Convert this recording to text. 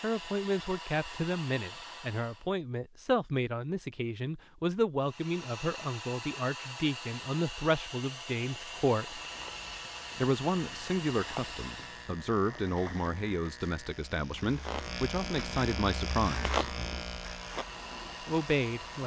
Her appointments were kept to the minute, and her appointment, self-made on this occasion, was the welcoming of her uncle the Archdeacon on the threshold of Dane's court. There was one singular custom observed in old Marheyo's domestic establishment, which often excited my surprise. Obeyed.